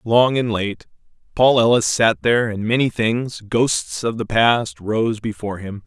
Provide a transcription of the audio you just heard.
Long and late, Paul Ellis sat there, and many things, ghosts of the past, rose before him.